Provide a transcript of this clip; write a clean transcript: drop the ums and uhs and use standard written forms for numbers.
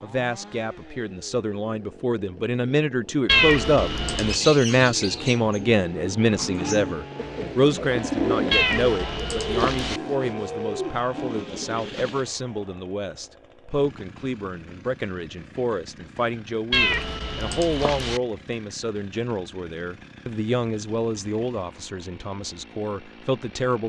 A vast gap appeared in the southern line before them, but in a minute or two it closed up, and the southern masses came on again, as menacing as ever. Rosecrans did not yet know it, but the army before him was the most powerful that the South ever assembled in the West. Polk and Cleburne and Breckinridge and Forrest and Fighting Joe Wheeler, and a whole long roll of famous Southern generals were there. The young as well as the old officers in Thomas's corps felt the terrible